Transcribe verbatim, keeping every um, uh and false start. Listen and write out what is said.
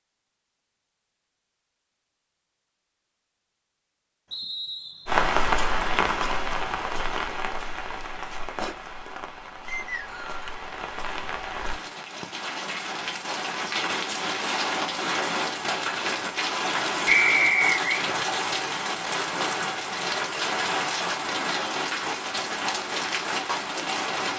(no speech)